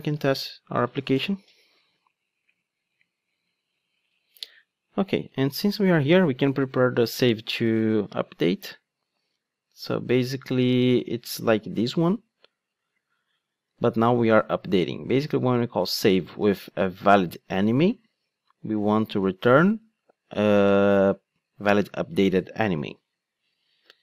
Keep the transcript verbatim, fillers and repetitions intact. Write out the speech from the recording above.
can test our application. Okay, and since we are here, we can prepare the save to update. So basically it's like this one, but now we are updating. Basically when we call save with a valid anime, we want to return a valid updated anime.